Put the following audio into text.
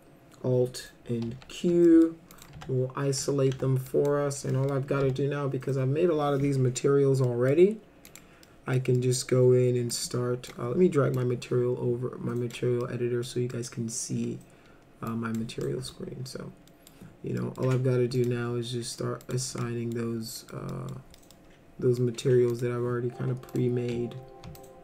Alt and Q will isolate them for us. And all I've got to do now, because I've made a lot of these materials already, I can just go in and start. Let me drag my material over my material editor so you guys can see my material screen. So, you know, all I've got to do now is just start assigning those materials that I've already kind of pre-made.